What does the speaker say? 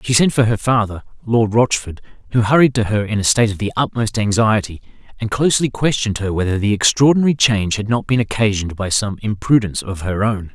She sent for her father, Lord Rochford, who hurried to her in a state of the utmost anxiety and closely questioned her whether the extraordinary change had not been occasioned by some imprudence of her own.